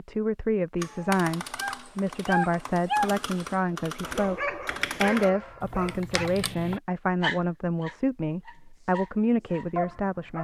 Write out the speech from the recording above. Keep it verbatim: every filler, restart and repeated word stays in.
two or three of these designs," Mister Dunbar said, selecting the drawings as he spoke. "And if, upon consideration, I find that one of them will suit me, I will communicate with your establishment."